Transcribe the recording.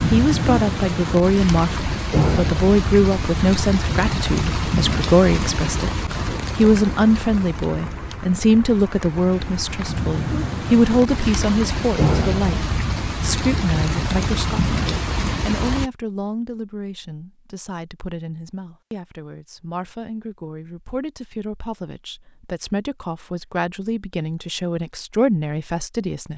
He was brought up by Gregorian Marshall, but the boy grew up with no sense of gratitude, as Grigori expressed it. He was an unfriendly boy, and seemed to look at the world mistrustfully. He would hold a piece on his fork to the light, scrutinize it microscopically, and only after long deliberation decide to put it in his mouth. Afterwards, Marfa and Grigori reported to Fyodor Pavlovitch that Smerdyakoff was gradually beginning to show an extraordinary fastidiousness.